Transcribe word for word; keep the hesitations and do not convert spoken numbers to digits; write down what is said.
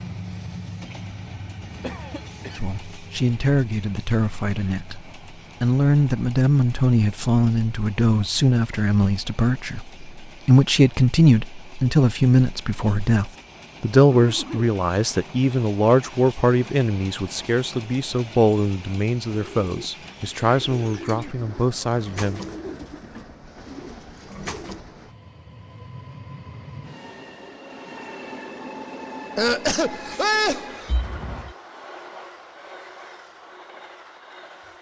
She interrogated the terrified Annette, and learned that Madame Montoni had fallen into a doze soon after Emily's departure, in which she had continued until a few minutes before her death. The Delawares realized that even a large war party of enemies would scarcely be so bold in the domains of their foes. His tribesmen were dropping on both sides of him.